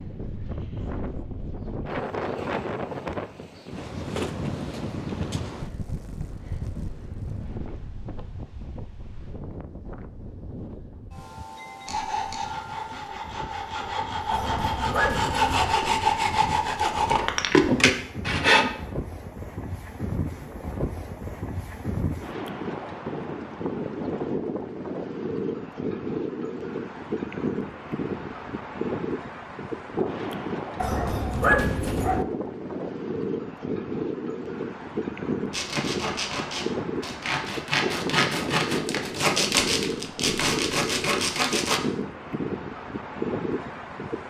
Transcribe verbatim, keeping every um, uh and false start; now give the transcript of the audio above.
(no speech)